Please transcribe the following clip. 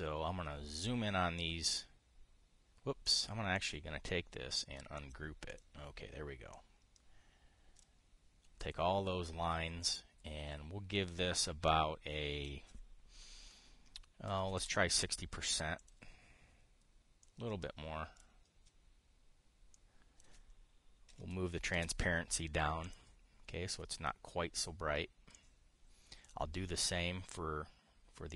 So I'm going to zoom in on these. Whoops, I'm actually going to take this and ungroup it. Okay, there we go. Take all those lines and we'll give this about a, let's try 60%. A little bit more. We'll move the transparency down. Okay, so it's not quite so bright. I'll do the same for